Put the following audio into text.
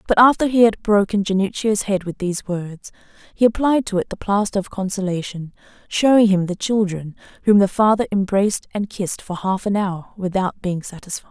But after he had broken Gennuccio's head with these words, he applied to it the plaster of consolation, showing him the children, whom the father embraced and kissed for half an hour without being satisfied.